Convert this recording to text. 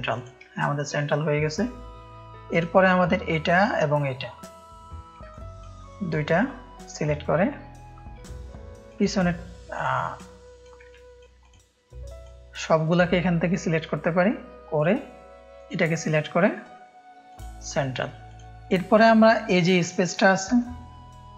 Central, আমাদের central হয়ে গেছে। এরপরে আমাদের এটা এবং এটা দুইটা সিলেক্ট করে পিছনে সবগুলাকে এখান থেকে সিলেক্ট করতে পারি, করে এটাকে সিলেক্ট করে সেন্ট্রাল। এরপরে আমরা এই যে স্পেসটা আছে